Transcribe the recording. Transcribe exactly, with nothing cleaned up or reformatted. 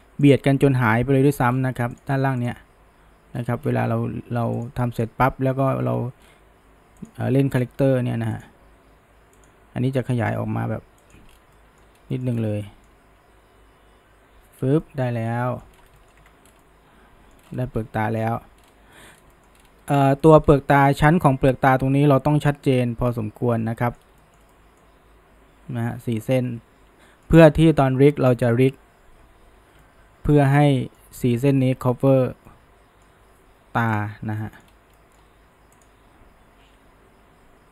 เบียดกันจนหายไปเลยด้วยซ้ำนะครับด้านล่างเนี้ยนะครับเวลาเราเราทำเสร็จปั๊บแล้วก็เราเล่นคาแรคเตอร์เนี่ยนะฮะอันนี้จะขยายออกมาแบบนิดนึงเลยฟึบได้แล้วได้เปลือกตาแล้วตัวเปลือกตาชั้นของเปลือกตาตรงนี้เราต้องชัดเจนพอสมควรนะครับนะฮะสี่เส้นเพื่อที่ตอนริกเราจะริกเพื่อให้สี่เส้นนี้ cover ตานะฮะ